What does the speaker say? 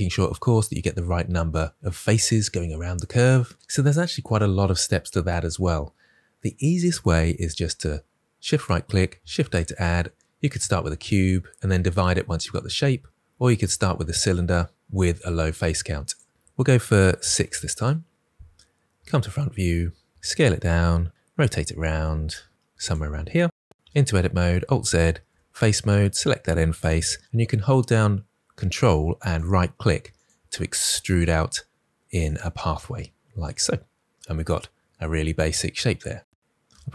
making sure, of course, that you get the right number of faces going around the curve. So there's actually quite a lot of steps to that as well. The easiest way is just to shift right click, shift A to add. You could start with a cube and then divide it once you've got the shape, or you could start with a cylinder with a low face count. We'll go for 6 this time. Come to front view, scale it down, rotate it round, somewhere around here. Into edit mode, Alt-Z, face mode, select that end face, and you can hold down Control and right click to extrude out in a pathway, like so. And we've got a really basic shape there.